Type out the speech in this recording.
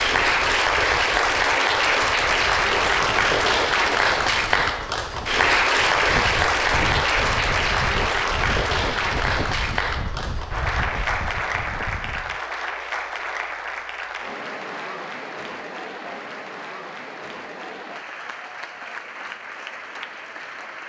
(no speech)